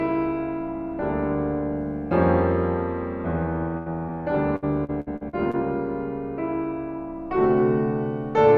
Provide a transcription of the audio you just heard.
(no speech)